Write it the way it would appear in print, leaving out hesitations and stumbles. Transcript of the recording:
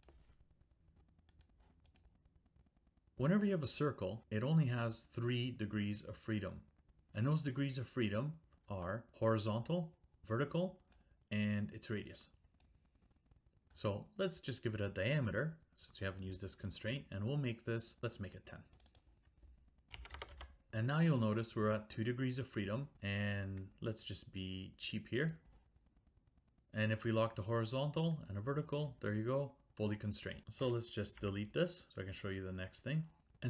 Whenever you have a circle, it only has 3 degrees of freedom. And those degrees of freedom are horizontal, vertical, and its radius. So let's just give it a diameter, since we haven't used this constraint, and we'll make this, let's make it 10. And now you'll notice we're at 2 degrees of freedom, and let's just be cheap here. And if we lock the horizontal and a vertical, there you go, fully constrained. So let's just delete this so I can show you the next thing.